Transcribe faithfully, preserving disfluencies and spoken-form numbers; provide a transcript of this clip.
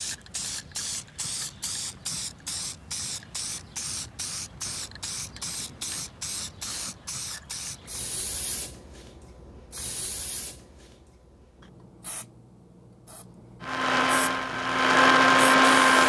(no speech)